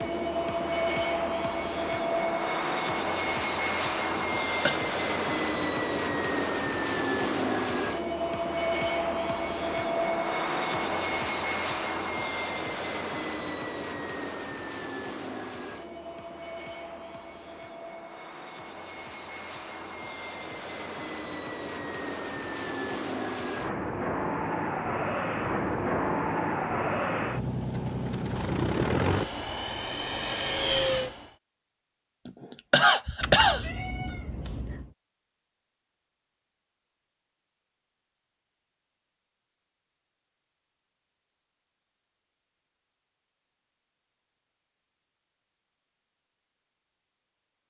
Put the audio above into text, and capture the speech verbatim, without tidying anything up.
(no speech)